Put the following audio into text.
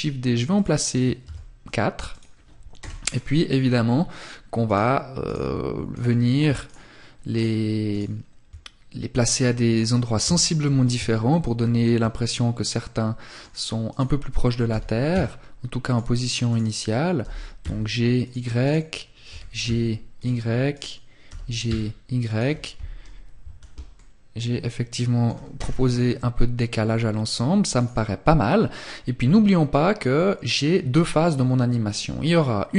Shift D, je vais en placer 4. Et puis évidemment qu'on va venir les placer à des endroits sensiblement différents pour donner l'impression que certains sont un peu plus proches de la Terre, en tout cas en position initiale. Donc G, Y, G, Y, G, Y. J'ai effectivement proposé un peu de décalage à l'ensemble, ça me paraît pas mal. Et puis n'oublions pas que j'ai deux phases de mon animation. Il y aura